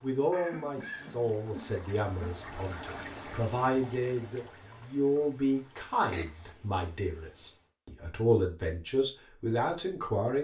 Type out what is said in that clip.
With all my soul, said the amorous Ponto, provided you'll be kind, my dearest, at all adventures, without inquiring